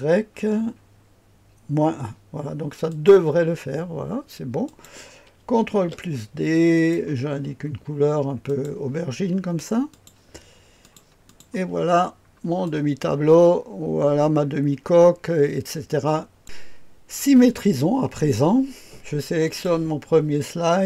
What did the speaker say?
moins 1. Voilà, donc ça devrait le faire, voilà, c'est bon. CTRL plus D, j'indique une couleur un peu aubergine comme ça. Et voilà mon demi-tableau, voilà ma demi-coque, etc. Symétrisons à présent. Je sélectionne mon premier slide.